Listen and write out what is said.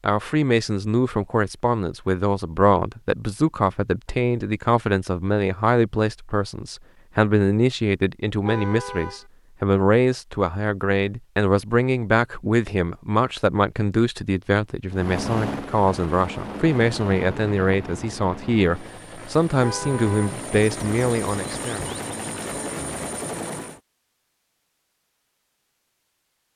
Our Freemasons knew from correspondence with those abroad that Bezúkhov had obtained the confidence of many highly placed persons, had been initiated into many mysteries, had been raised to a higher grade, and was bringing back with him much that might conduce to the advantage of the Masonic cause in Russia. Freemasonry, at any rate as he saw it here, sometimes seemed to him based merely on experiment.